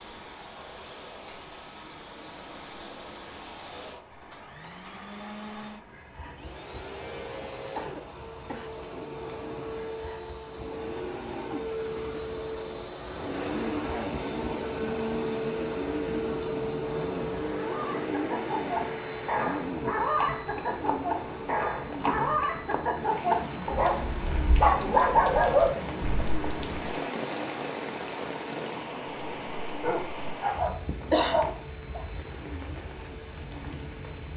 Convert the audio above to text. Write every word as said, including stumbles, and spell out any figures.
(no speech)